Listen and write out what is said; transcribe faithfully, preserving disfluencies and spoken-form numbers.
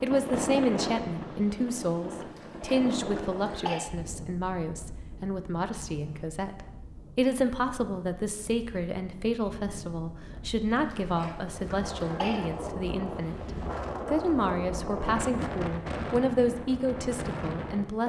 It was the same enchantment in Two Souls, tinged with voluptuousness in Marius and with modesty in Cosette. It is impossible that this sacred and fatal festival should not give off a celestial radiance to the infinite. Cosette and Marius were passing through one of those egotistical and blessed